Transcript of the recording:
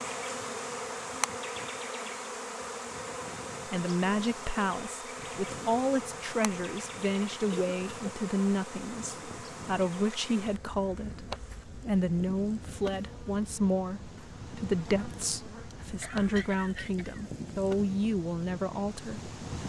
And the magic palace, with all its treasures, vanished away into the nothingness out of which he had called it, and the gnome fled once more to the depths of his underground kingdom, though you will never alter.